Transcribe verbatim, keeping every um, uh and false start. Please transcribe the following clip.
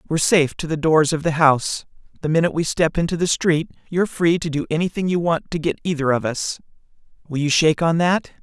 We're safe to the doors of the house. The minute we step into the street, you're free to do anything you want to get either of us. Will you shake on that?